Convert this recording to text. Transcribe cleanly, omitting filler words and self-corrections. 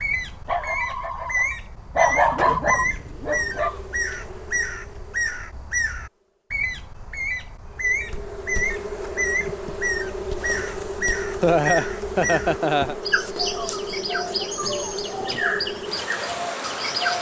(no speech)